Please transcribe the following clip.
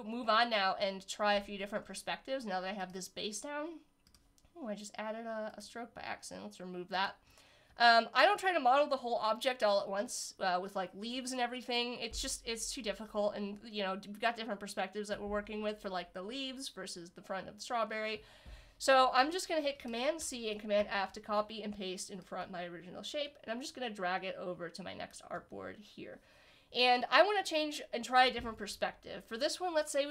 Move on now and try a few different perspectives now that I have this base down. Oh, I just added a stroke by accident. Let's remove that. I don't try to model the whole object all at once with like leaves and everything. It's too difficult, and you know, we've got different perspectives that we're working with for like the leaves versus the front of the strawberry. So I'm just gonna hit Command C and Command F to copy and paste in front my original shape, and I'm just gonna drag it over to my next artboard here. And I want to change and try a different perspective. For this one, let's say